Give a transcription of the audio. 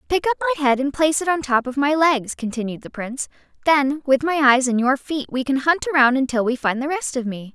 Pick up my head and place it on top of my legs, continued the prince. Then, with my eyes and your feet, we can hunt around until we find the rest of me.